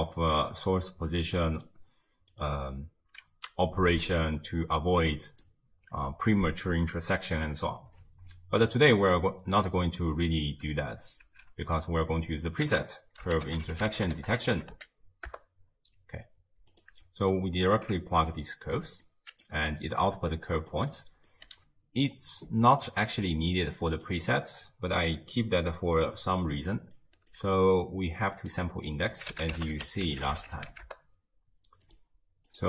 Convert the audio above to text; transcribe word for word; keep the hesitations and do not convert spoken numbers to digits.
of uh, source position um, operation to avoid uh, premature intersection and so on. But uh, today we're go not going to really do that because we're going to use the preset curve intersection detection. Okay, so we directly plug these curves and it outputs the curve points. It's not actually needed for the presets, but I keep that for some reason. So we have to sample index as you see last time.